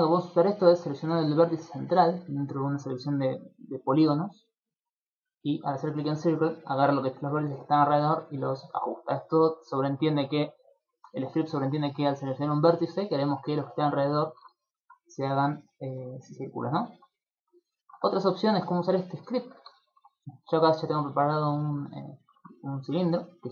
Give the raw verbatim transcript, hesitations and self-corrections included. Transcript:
Vamos a hacer esto es seleccionar el vértice central dentro de una selección de, de polígonos. Y al hacer clic en Circle, agarra lo que los vértices que están alrededor y los ajusta. Esto sobreentiende que, el script sobreentiende que al seleccionar un vértice, queremos que los que están alrededor se hagan eh, círculos, ¿no? Otras opciones, como usar este script. Yo acá ya tengo preparado un, eh, un cilindro que